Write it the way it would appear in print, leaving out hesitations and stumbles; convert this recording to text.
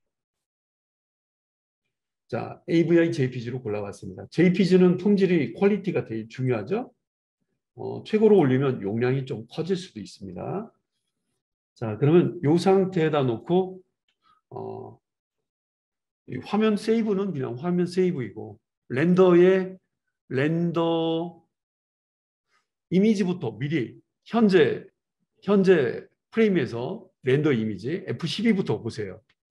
자, AVI JPG로 골라봤습니다. JPG는 품질이 퀄리티가 되게 중요하죠. 최고로 올리면 용량이 좀 커질 수도 있습니다. 자, 그러면 이 상태에다 놓고 이 화면 세이브는 그냥 화면 세이브이고 렌더 이미지부터 미리 현재 프레임에서 렌더 이미지 F12부터 보세요.